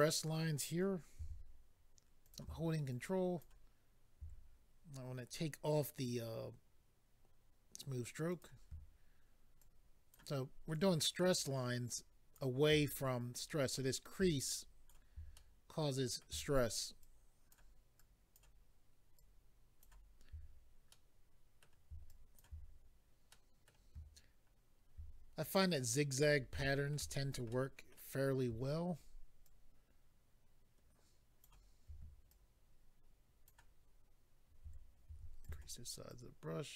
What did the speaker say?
Press lines here. I'm holding control. I want to take off the smooth stroke. So we're doing stress lines away from stress. So this crease causes stress. I find that zigzag patterns tend to work fairly well. Increase the size of the brush.